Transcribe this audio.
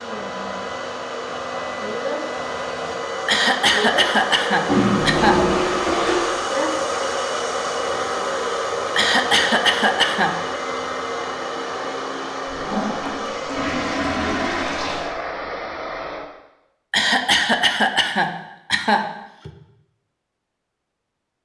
(no speech)